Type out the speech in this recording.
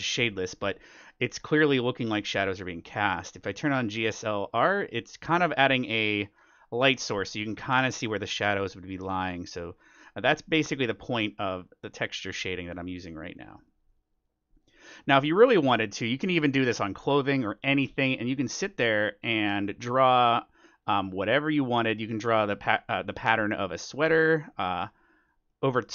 shadeless, but it's clearly looking like shadows are being cast. If I turn on GSLR, it's kind of adding a light source, so you can kind of see where the shadows would be lying. So that's basically the point of the texture shading that I'm using right now. Now, if you really wanted to, you can even do this on clothing or anything, and you can sit there and draw whatever you wanted. You can draw the pattern of a sweater over